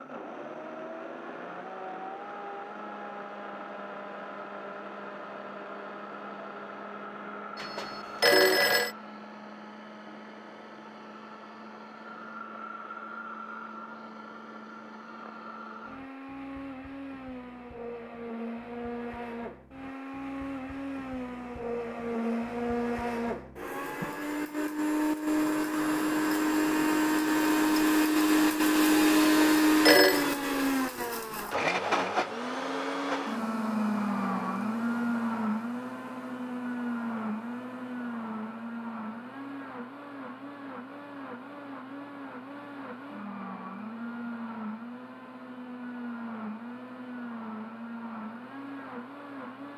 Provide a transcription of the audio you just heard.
(no speech)